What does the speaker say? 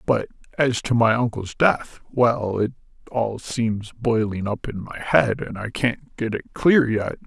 But as to my uncle's death, well, it all seems boiling up in my head, and I can't get it clear yet.